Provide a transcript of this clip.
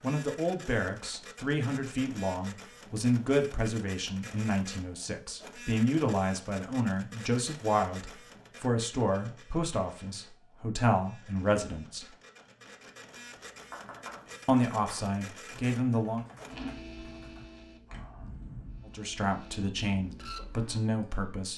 One of the old barracks, 300 feet long, was in good preservation in 1906, being utilized by the owner, Joseph Wild, for a store, post office, hotel, and residence. On the offside, gave him the long halter strapped to the chain, but to no purpose.